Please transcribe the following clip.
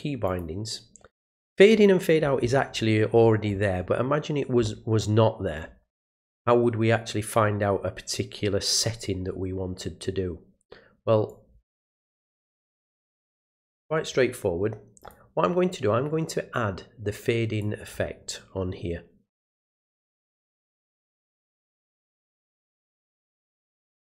key bindings. Fade in and fade out is actually already there, but imagine it was not there. How would we actually find out a particular setting that we wanted to do? Well, quite straightforward. What I'm going to do, I'm going to add the fade in effect on here.